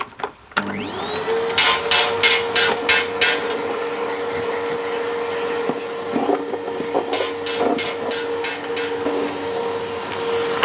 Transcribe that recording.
(no speech)